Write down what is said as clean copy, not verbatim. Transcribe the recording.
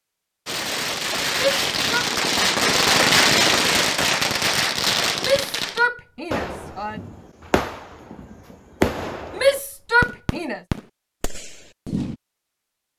Mr. Penis, Mr. Penis.